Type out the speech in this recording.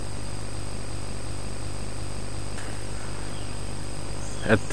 (no speech)